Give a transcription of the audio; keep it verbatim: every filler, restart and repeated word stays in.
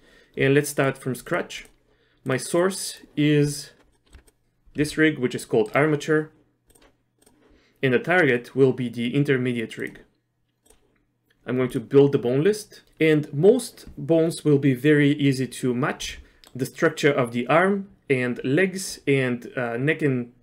And let's start from scratch. My source is this rig, which is called armature, and the target will be the intermediate rig. I'm going to build the bone list, and most bones will be very easy to match. The structure of the arm and legs and uh, neck and